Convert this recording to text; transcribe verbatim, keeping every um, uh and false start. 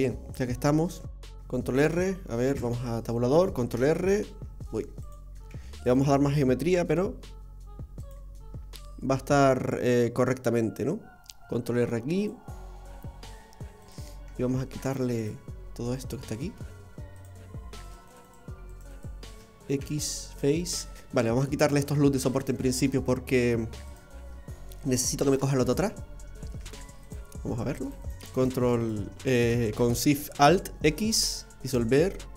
Bien, ya que estamos, control R, a ver, vamos a tabulador, control R, uy, le vamos a dar más geometría, pero va a estar eh, correctamente, ¿no? Control R aquí, y vamos a quitarle todo esto que está aquí. X, face, vale, vamos a quitarle estos L U T de soporte en principio porque necesito que me coja el otro atrás. Vamos a verlo. Control eh, con Shift Alt X, disolver,